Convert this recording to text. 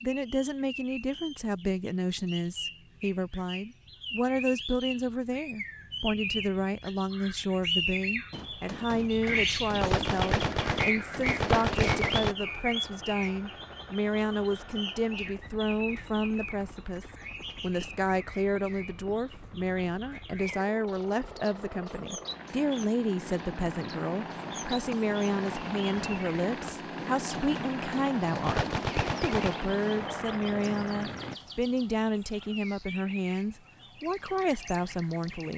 "Then it doesn't make any difference how big an ocean is," he replied. "What are those buildings over there?" pointing to the right along the shore of the bay. "At high noon a trial was held, and since the doctors declared that the Prince was dying, Marianna was condemned to be thrown from the precipice. When the sky cleared, only the dwarf, Marianna, and Désiré were left of the company." "Dear lady," said the peasant girl, pressing Marianna's hand to her lips, "how sweet and kind thou art!" "Poor little bird," said Marianna, bending down and taking him up in her hands, "why criest thou so mournfully?"